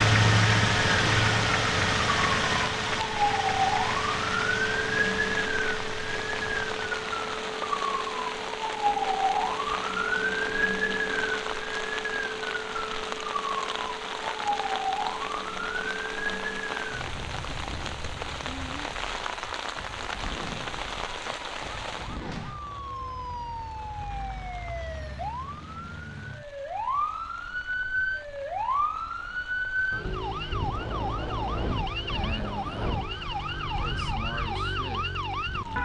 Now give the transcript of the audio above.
(no speech)